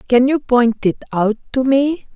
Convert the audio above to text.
Can you point it out to me?